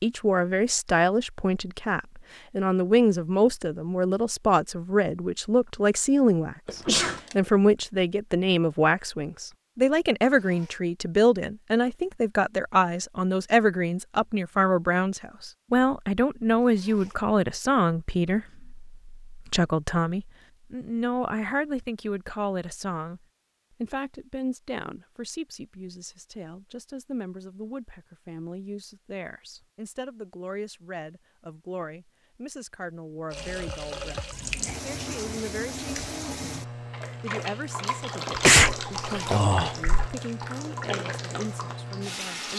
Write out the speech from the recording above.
Each wore a very stylish pointed cap, and on the wings of most of them were little spots of red which looked like sealing wax, and from which they get the name of waxwings. They like an evergreen tree to build in, and I think they've got their eyes on those evergreens up near Farmer Brown's house. Well, I don't know as you would call it a song, Peter, chuckled Tommy. No, I hardly think you would call it a song. In fact, it bends down, for Seep Seep uses his tail just as the members of the woodpecker family use theirs. Instead of the glorious red of glory, Mrs. Cardinal wore a very dull dress. There she is in the very same thing. Did you ever see such a big picking tiny eggs of insects from the garden